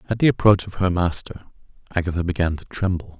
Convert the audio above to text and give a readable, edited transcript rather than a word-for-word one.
At the approach of her master, Agatha began to tremble.